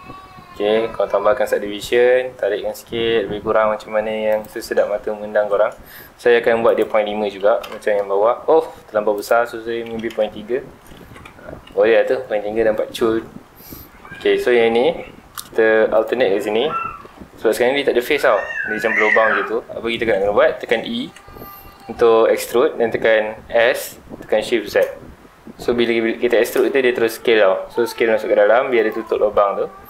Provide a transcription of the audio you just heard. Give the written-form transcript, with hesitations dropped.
Okay, korang tambahkan subdivision, tarikkan sikit, lebih kurang macam mana yang sesedap mata memandang korang. Saya akan buat dia 0.5 juga, macam yang bawah. Oh, terlampau besar, so saya ambil 0.3. Boleh lah tu, 0.3 dapat cul. Okay, so yang ni kita alternate kat sini. Sebab sekarang ni tak ada face tau, dia macam berlubang gitu. Apa kita kena buat? Tekan E untuk extrude dan tekan S, tekan shift Z. So bila kita extrude tu, dia terus scale tau. So scale masuk ke dalam, biar dia tutup lubang tu.